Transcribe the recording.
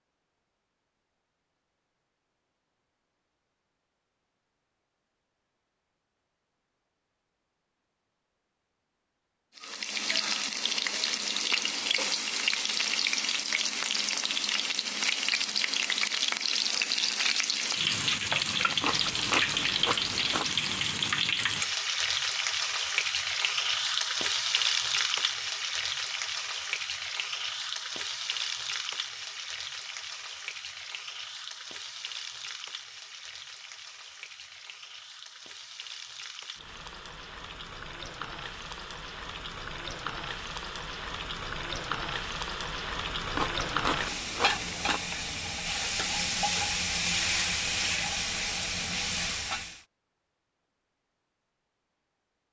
(no speech)